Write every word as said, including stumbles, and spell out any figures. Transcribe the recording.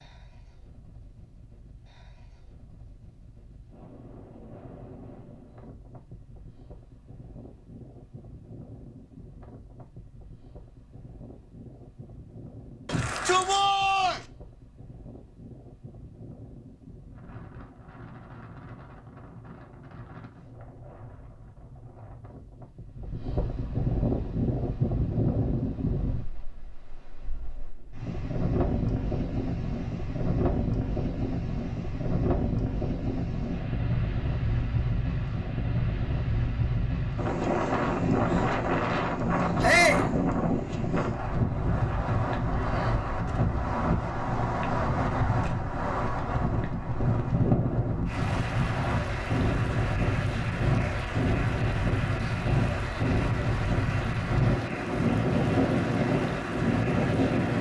(no speech)